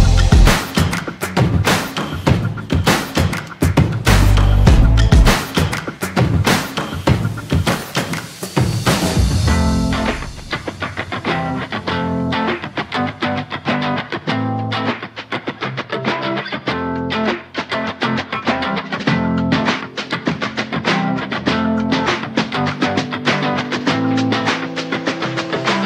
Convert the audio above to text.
(no speech)